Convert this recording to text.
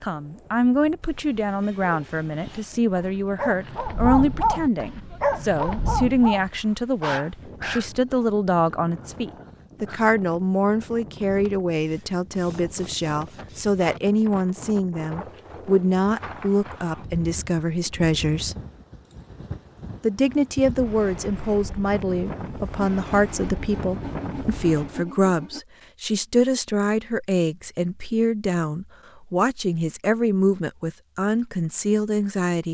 Come, I'm going to put you down on the ground for a minute to see whether you were hurt or only pretending. So, suiting the action to the word, she stood the little dog on its feet. The cardinal mournfully carried away the telltale bits of shell so that anyone seeing them would not look up and discover his treasures. The dignity of the words imposed mightily upon the hearts of the people. Field for grubs, she stood astride her eggs and peered down, watching his every movement with unconcealed anxiety.